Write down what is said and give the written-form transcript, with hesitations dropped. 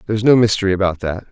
There's no mystery about that.